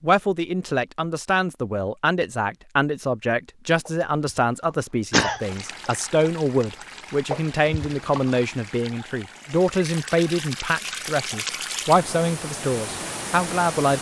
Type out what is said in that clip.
Wherefore the intellect understands the will and its act and its object, just as it understands other species of things, as stone or wood, which are contained in the common notion of being in truth. Daughters in faded and patched dresses, wife sewing for the stores. How glad will I